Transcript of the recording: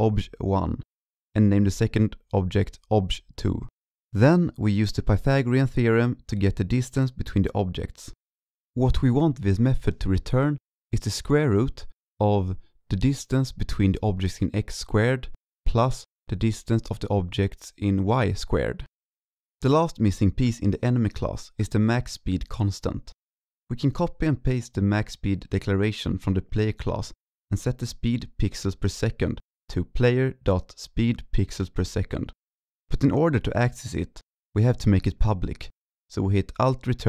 obj1 and name the second object obj2. Then we use the Pythagorean theorem to get the distance between the objects. What we want this method to return is the square root of the distance between the objects in x squared plus the distance of the objects in y squared. The last missing piece in the enemy class is the max speed constant. We can copy and paste the max speed declaration from the player class and set the speed pixels per second to player.speedPixelsPersecond. But in order to access it, we have to make it public, so we hit Alt-Return